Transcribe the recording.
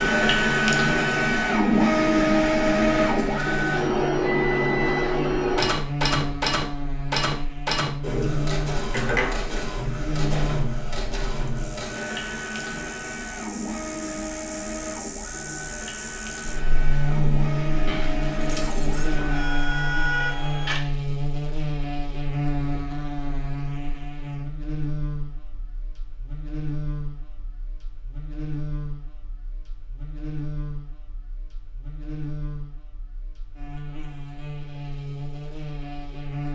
(no speech)